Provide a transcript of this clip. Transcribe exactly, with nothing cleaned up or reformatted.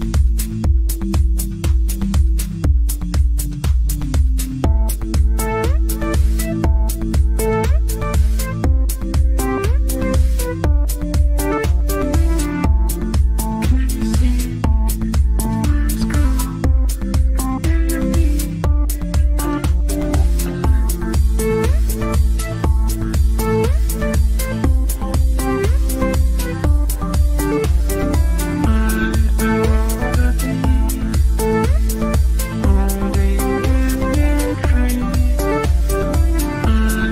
(no speech)